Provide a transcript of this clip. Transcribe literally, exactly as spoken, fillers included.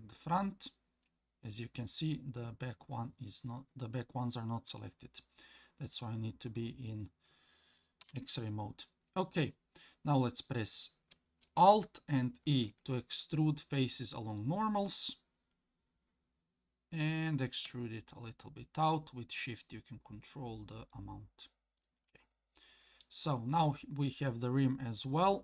the front. As you can see, the back one is not, the back ones are not selected. That's why I need to be in X-ray mode. Okay, now let's press Alt and E to extrude faces along normals. And extrude it a little bit out. With Shift you can control the amount. Okay. So now we have the rim as well.